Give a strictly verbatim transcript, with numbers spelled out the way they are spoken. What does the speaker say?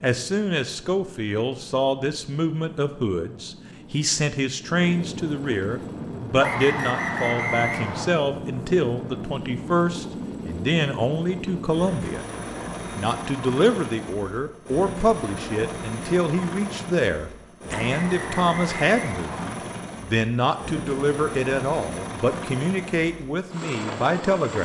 As soon as Schofield saw this movement of Hood's, he sent his trains to the rear, but did not fall back himself until the twenty-first, and then only to Columbia, not to deliver the order or publish it until he reached there, and if Thomas had moved, then not to deliver it at all, but communicate with me by telegraph.